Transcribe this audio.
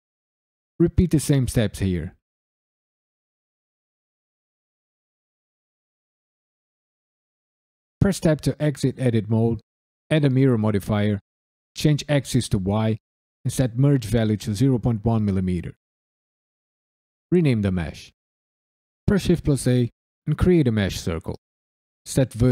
Repeat the same steps here. Press Tab to exit edit mode, add a mirror modifier, change axis to Y, and set merge value to 0.1 mm. Rename the mesh. Press Shift+A and create a mesh circle. Set vertex